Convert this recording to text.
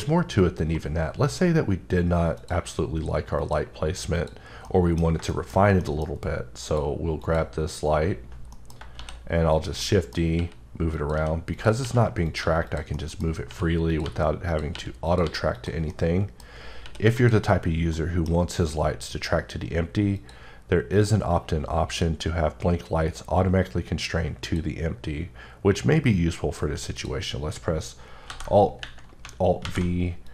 more to it than even that. Let's say that we did not absolutely like our light placement, or we wanted to refine it a little bit. So we'll grab this light and I'll just Shift D, move it around. Because it's not being tracked, I can just move it freely without it having to auto track to anything. If you're the type of user who wants his lights to track to the empty, there is an opt-in option to have blink lights automatically constrained to the empty, which may be useful for this situation. Let's press Alt V